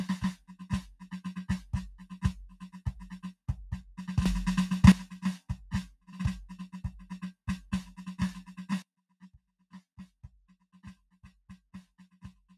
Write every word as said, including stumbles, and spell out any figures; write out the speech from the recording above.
(no speech)